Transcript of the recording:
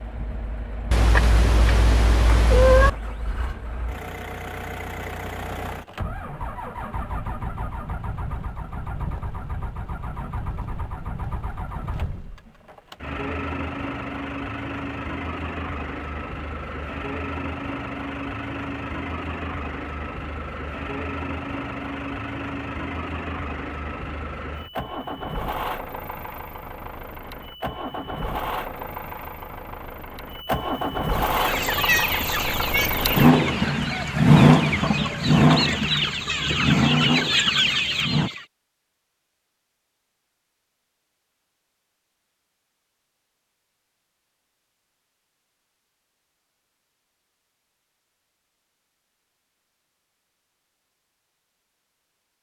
(no speech)